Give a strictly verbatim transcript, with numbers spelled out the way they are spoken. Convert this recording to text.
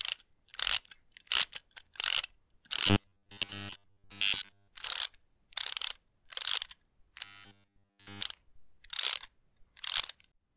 (no speech)